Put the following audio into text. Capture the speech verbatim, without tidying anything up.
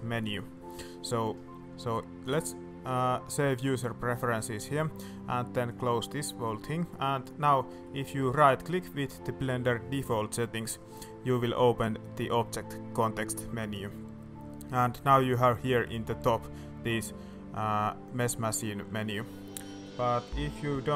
menu. So so let's uh, save user preferences here and then close this whole thing. And now if you right click with the Blender default settings, you will open the object context menu. And now you have here in the top this uh, mesh machine menu. But if you don't